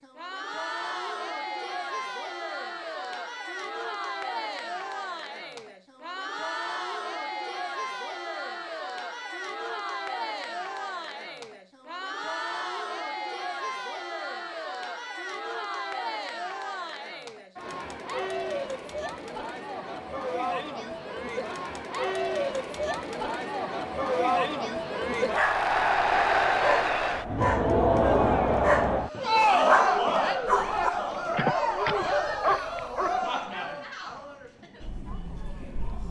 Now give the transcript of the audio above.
(no speech)